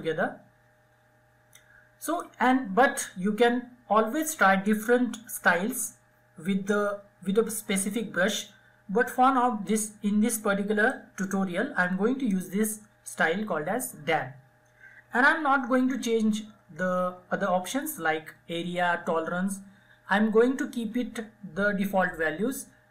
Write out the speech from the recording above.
together. So but you can always try different styles with a specific brush, but for now in this particular tutorial I am going to use this style called as Dan, and I am not going to change the other options like area, tolerance. I am going to keep it the default values,